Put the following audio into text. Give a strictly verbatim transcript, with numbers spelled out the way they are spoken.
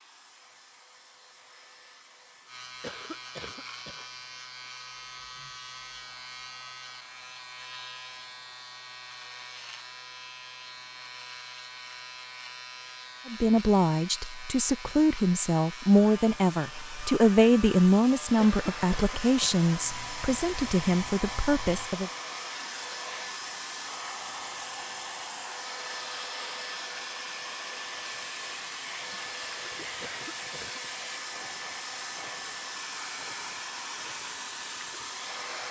Had been obliged to seclude himself more than ever, to evade the enormous number of applications presented to him for the purpose of